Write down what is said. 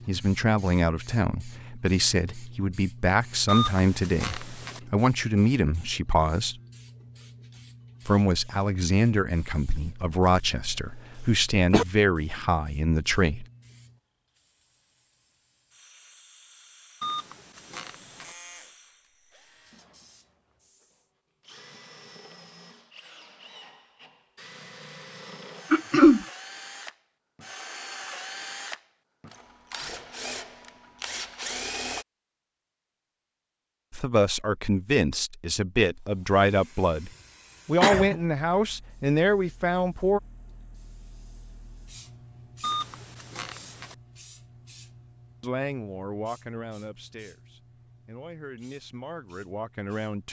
He's been traveling out of town, but he said he would be back sometime today. I want you to meet him." She paused. Firm was Alexander & Company of Rochester, who stand very high in the trade. Of us are convinced is a bit of dried up blood. We all went in the house, and there we found poor... Langmore walking around upstairs, and I heard Miss Margaret walking around too.